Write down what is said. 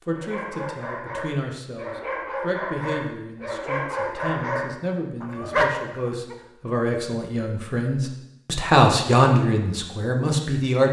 For truth to tell, between ourselves, correct behavior in the streets of towns has never been the especial boast of our excellent young friends. The house yonder in the square must be the